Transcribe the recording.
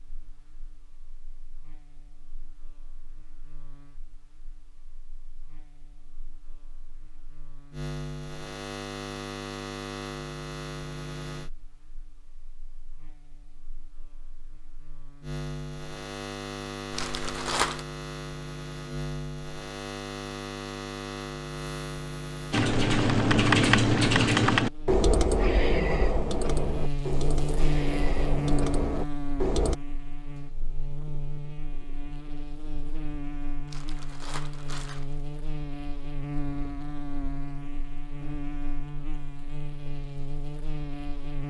(no speech)